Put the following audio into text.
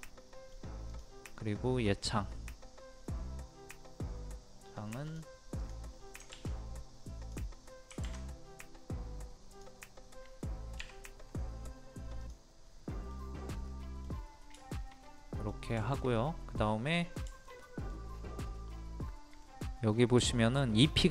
그리고 얘 창은 이렇게 하고요. 그 다음에 여기 보시면은